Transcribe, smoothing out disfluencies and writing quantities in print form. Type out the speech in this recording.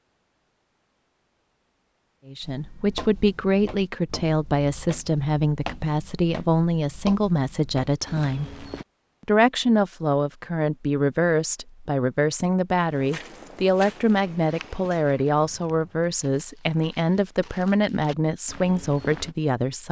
which would be greatly curtailed by a system having the capacity of only a single message at a time. Directional flow of current be reversed. By reversing the battery, the electromagnetic polarity also reverses, and the end of the permanent magnet swings over to the other side.